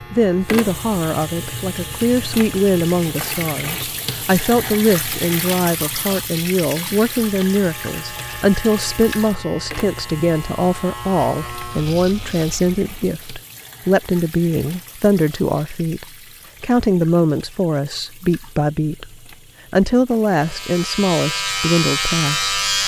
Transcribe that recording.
Then, through the horror of it, like a clear sweet wind among the stars, I felt the lift and drive of heart and will working their miracles until spent muscles tensed again to offer all in one transcendent gift, leapt into being, thundered to our feet, counting the moments for us, beat by beat, until the last and smallest dwindled past,